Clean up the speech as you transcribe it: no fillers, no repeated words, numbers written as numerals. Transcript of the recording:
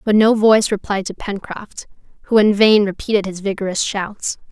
but no voice replied to Pencroft, who in vain repeated his vigorous shouts.